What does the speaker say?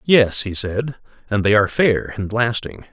"Yes," he said, "and they are fair and lasting."